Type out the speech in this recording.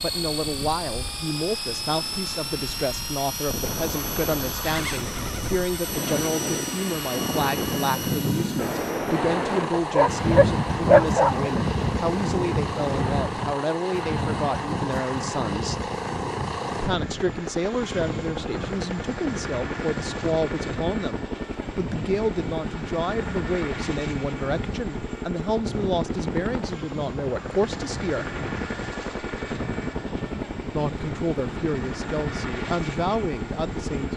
But in a little while, Eumolpus, mouthpiece of the distressed and author of the present good understanding, fearing that the general good humor might flag for lack of amusement, began to indulge in sneers of prettiness of women, how easily they fell in love, how readily they forgot even their own sons. Panic-stricken sailors ran to their stations and took in sail before the squall was upon them. But the gale did not drive the waves in any one direction, and the helmsman lost his bearings and did not know what course to steer. Not control their furious jealousy, and vowing, at the same